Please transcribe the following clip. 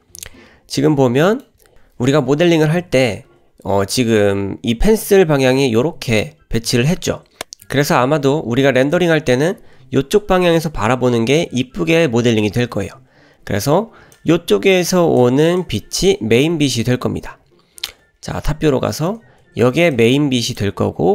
지금 보면 우리가 모델링을 할 때 지금 이 펜슬 방향이 이렇게 배치를 했죠. 그래서 아마도 우리가 렌더링 할 때는 이쪽 방향에서 바라보는 게 이쁘게 모델링이 될 거예요. 그래서 이쪽에서 오는 빛이 메인 빛이 될 겁니다. 자, 탑뷰로 가서 여기에 메인 빛이 될 거고,